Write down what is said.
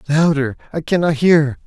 Louder! I cannot hear!